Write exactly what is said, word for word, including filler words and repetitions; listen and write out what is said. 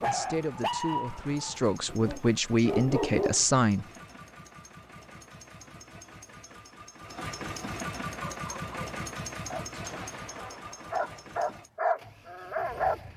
instead of the two or three strokes with which we indicate a sign.